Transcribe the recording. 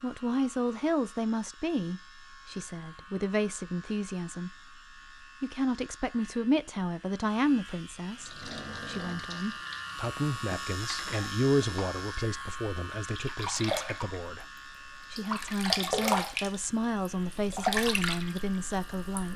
"What wise old hills they must be," she said, with evasive enthusiasm. "You cannot expect me to admit, however, that I am the princess," she went on. Cotton, napkins, and ewers of water were placed before them as they took their seats at the board. She had time to observe that there were smiles on the faces of all the men within the circle of light.